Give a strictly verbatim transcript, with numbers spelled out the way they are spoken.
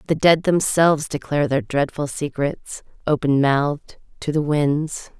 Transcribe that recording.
The dead themselves declare their dreadful secrets, open-mouthed to the winds.